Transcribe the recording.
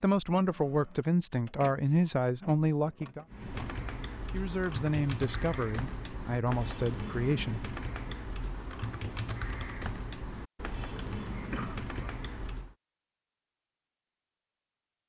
The most wonderful works of instinct are, in his eyes, only lucky God. He reserves the name discovery, I had almost said creation.